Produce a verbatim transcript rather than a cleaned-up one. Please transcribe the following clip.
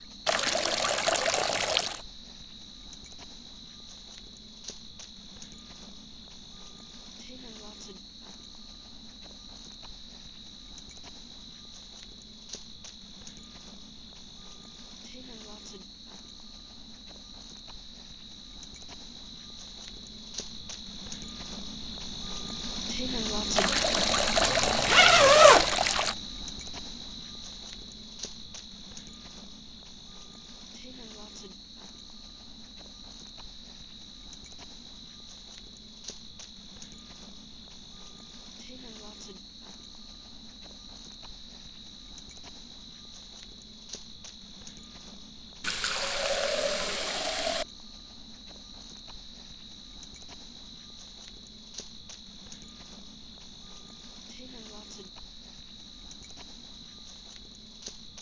Hey, there's lots of... Hey, there's lots of... Hey, there's lots of... Hey, there's lots of... Hey, there's lots of... Hey, there's lots of...